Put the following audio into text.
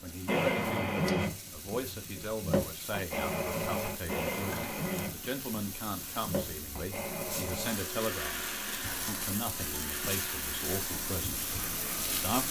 when he knew it. A voice at his elbow was saying out of a comfortable room, "The gentleman can't come, seemingly. He has sent a telegram." Not for nothing in the face of this awful presence. Dark